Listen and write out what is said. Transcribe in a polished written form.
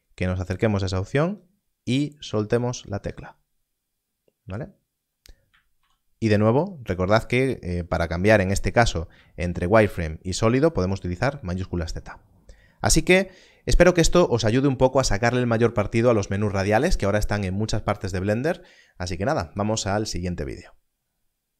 que nos acerquemos a esa opción y soltemos la tecla, ¿vale? Y de nuevo, recordad que para cambiar en este caso entre wireframe y sólido podemos utilizar mayúsculas Z. Así que espero que esto os ayude un poco a sacarle el mayor partido a los menús radiales que ahora están en muchas partes de Blender. Así que nada, vamos al siguiente vídeo.